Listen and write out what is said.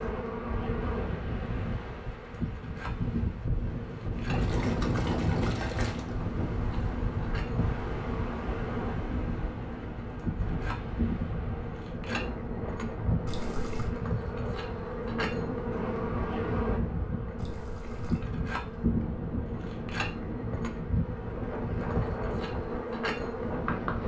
(no speech)